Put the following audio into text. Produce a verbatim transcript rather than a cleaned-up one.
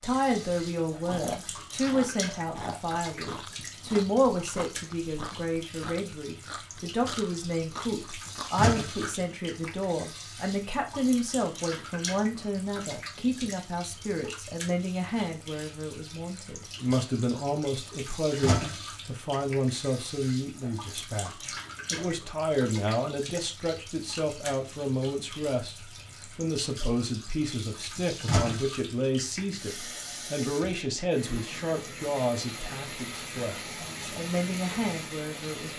Tired though we all were, two were sent out for firewood. Two more were set to dig a grave for Redruth. The doctor was named Cook. I would put sentry at the door, and the captain himself went from one to another, keeping up our spirits and lending a hand wherever it was wanted. It must have been almost a pleasure to find oneself so neatly dispatched. It was tired now, and had just stretched itself out for a moment's rest, when the supposed pieces of stick upon which it lay seized it, and voracious heads with sharp jaws attacked its flesh. And lending a hand wherever it was